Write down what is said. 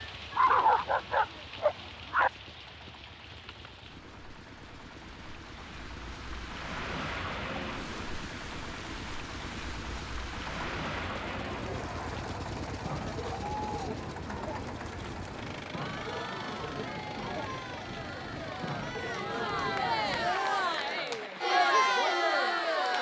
(no speech)